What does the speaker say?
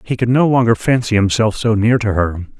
He could no longer fancy himself so near to her.